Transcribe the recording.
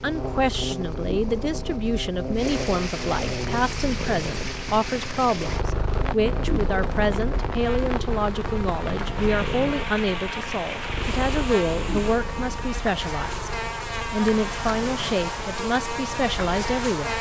Unquestionably, the distribution of many forms of life, past and present, offers problems which, with our present paleontological knowledge, we are wholly unable to solve. But as a rule the work must be specialized, and in its final shape it must be specialized everywhere.